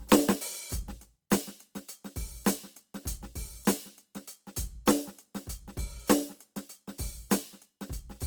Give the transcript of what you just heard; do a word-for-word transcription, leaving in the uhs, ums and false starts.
(no speech)